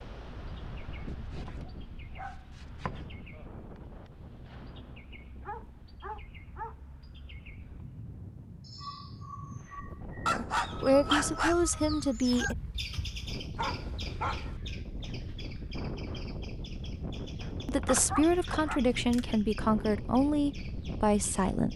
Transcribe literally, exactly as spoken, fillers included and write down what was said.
Where do you suppose him to be? That the spirit of contradiction can be conquered only by silence.